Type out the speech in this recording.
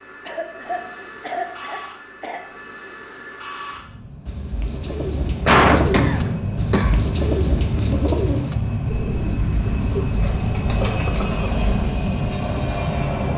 (no speech)